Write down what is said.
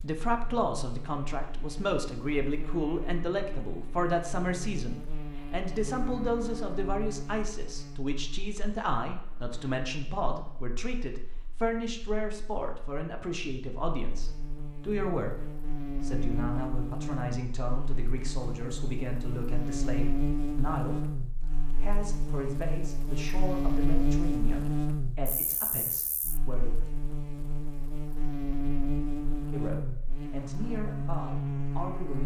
The frap clause of the contract was most agreeably cool and delectable for that summer season, and the sample doses of the various ices to which Cheese and I, not to mention Pod, were treated, furnished rare sport for an appreciative audience. "Do your work," said Eunana with patronizing tone to the Greek soldiers who began to look at the slave. "Nile has for its base the shore of the Mediterranean. At its apex, where he wrote, and near by are the